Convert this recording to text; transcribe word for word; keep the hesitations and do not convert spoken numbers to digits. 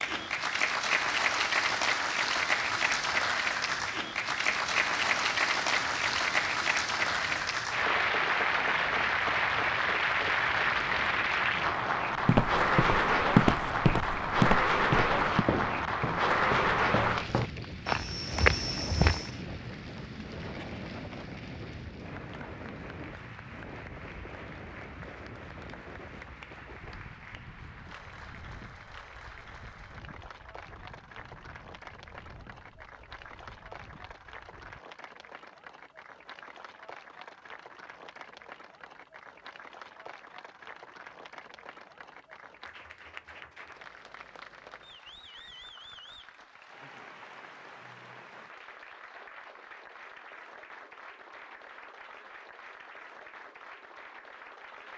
(no speech)